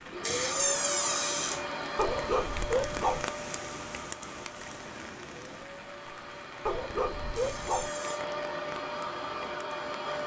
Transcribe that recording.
(no speech)